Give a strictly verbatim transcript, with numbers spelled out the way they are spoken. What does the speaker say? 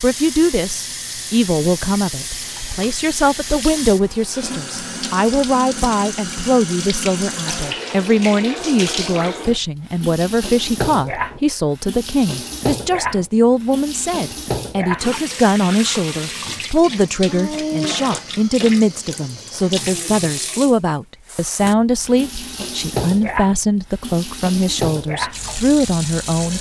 For if you do this, evil will come of it. Place yourself at the window with your sisters. I will ride by and throw you the silver apple." Every morning he used to go out fishing, and whatever fish he caught, he sold to the king. It was just as the old woman said, and he took his gun on his shoulder, pulled the trigger, and shot into the midst of them, so that their feathers flew about. The sound asleep, she unfastened the cloak from his shoulders, threw it on her own,